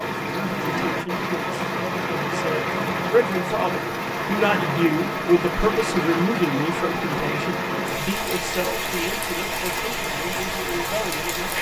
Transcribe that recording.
Reverend Father, do not you, with the purpose of removing me from temptation, be yourself the incident for taking me into rebellion against